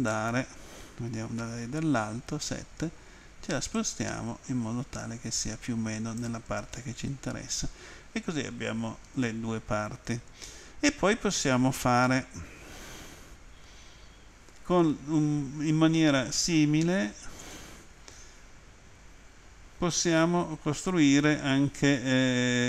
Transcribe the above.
andare, vediamo dall'alto 7, ce la spostiamo in modo tale che sia più o meno nella parte che ci interessa, e così abbiamo le due parti. E poi possiamo fare in maniera simile, possiamo costruire anche